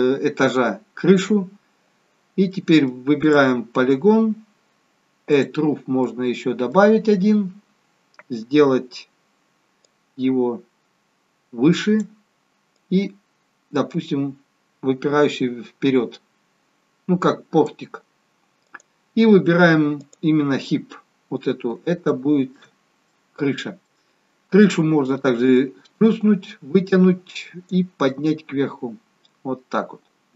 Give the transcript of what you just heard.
этажа крышу. И теперь выбираем полигон. Add Roof можно еще добавить один. Сделать его выше. И, допустим, выпирающий вперед. Ну, как портик. И выбираем именно hip. Вот эту. Это будет крыша. Крышу можно также сплюснуть, вытянуть и поднять кверху. Вот так вот.